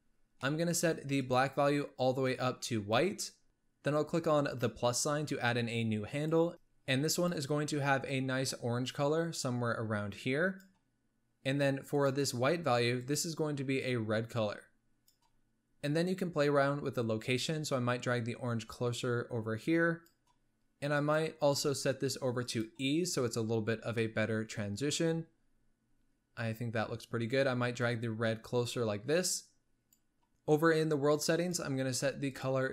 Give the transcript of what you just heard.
I'm going to set the black value all the way up to white. Then I'll click on the plus sign to add in a new handle. And this one is going to have a nice orange color somewhere around here. And then for this white value, this is going to be a red color. And then you can play around with the location. So I might drag the orange closer over here. And I might also set this over to ease so it's a little bit of a better transition. I think that looks pretty good. I might drag the red closer like this. Over in the world settings, I'm going to set the color